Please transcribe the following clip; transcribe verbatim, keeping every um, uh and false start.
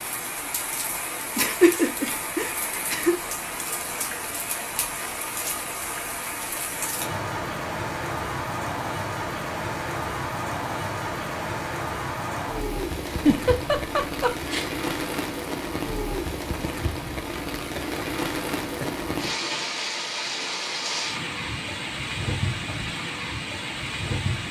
(no speech)